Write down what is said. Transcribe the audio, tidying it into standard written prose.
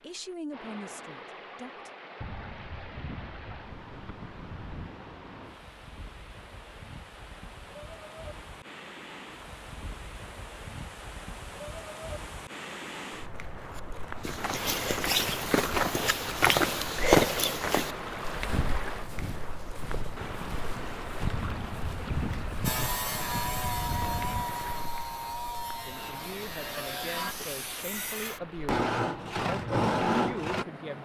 Issuing upon the street, Dr. You have been again so shamefully abused. I thought you could be a